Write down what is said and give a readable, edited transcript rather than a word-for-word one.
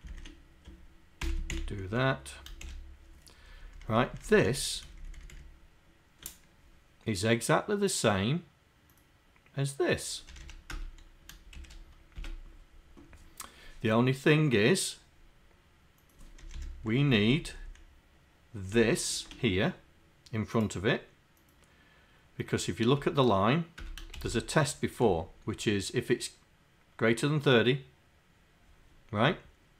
Do that. Right, this is exactly the same as this. The only thing is we need this here in front of it, because if you look at the line, there's a test before, which is if it's greater than 30, right,